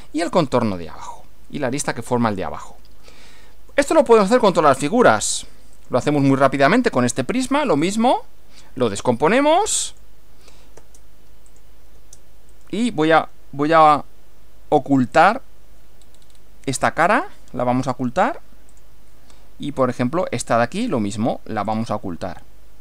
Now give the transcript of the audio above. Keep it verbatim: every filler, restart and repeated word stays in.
y el contorno de abajo, y la arista que forma el de abajo. Esto lo podemos hacer con todas las figuras. Lo hacemos muy rápidamente con este prisma, lo mismo. Lo descomponemos. Y voy a, voy a ocultar esta cara, la vamos a ocultar. Y por ejemplo, esta de aquí, lo mismo, la vamos a ocultar.